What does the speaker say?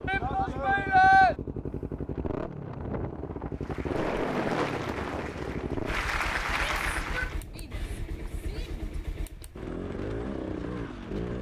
(no speech)